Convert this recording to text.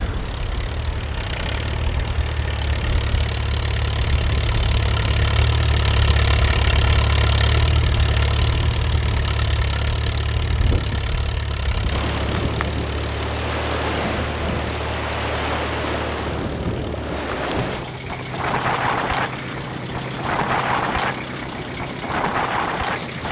(no speech)